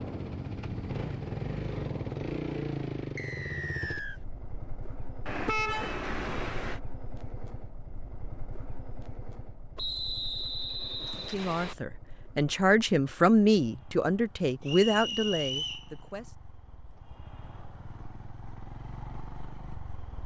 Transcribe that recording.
King Arthur, and charge him from me to undertake without delay the quest